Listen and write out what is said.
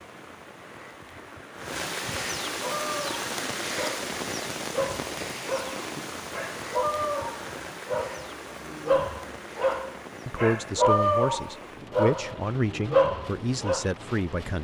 Towards the stolen horses, which, on reaching, were easily set free by Cunningham.